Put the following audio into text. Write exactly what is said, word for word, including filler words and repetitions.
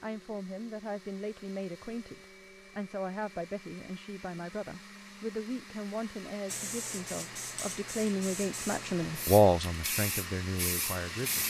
I inform him that I have been lately made acquainted, and so I have by Betty, and she by my brother, with the weak and wanton airs he gives himself of declaiming against matrimony. Walls on the strength of their newly acquired riches.